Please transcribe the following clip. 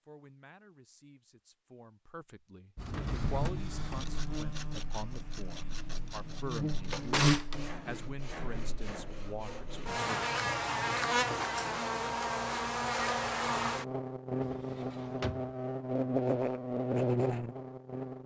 For when matter receives its form perfectly, the qualities consequent upon the form are firmly imbued, as when, for instance, waters